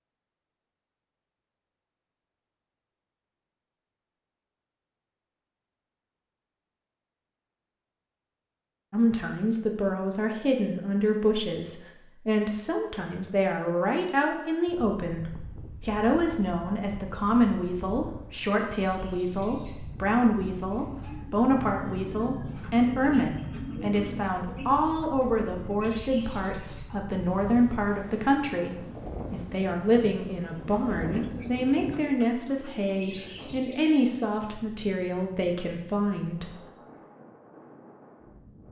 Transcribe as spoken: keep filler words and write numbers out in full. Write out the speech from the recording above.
Sometimes the burrows are hidden under bushes, and sometimes they are right out in the open. Shadow is known as the common weasel, short-tailed weasel, brown weasel, Bonaparte weasel, and ermine, and is found all over the forested parts of the northern part of the country. If they are living in a barn, they make their nest of hay and any soft material they can find.